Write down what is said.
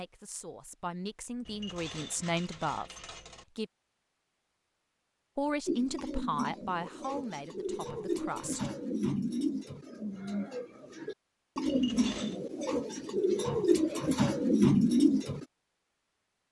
Make the sauce by mixing the ingredients named above. Pour it into the pie by a hole made at the top of the crust.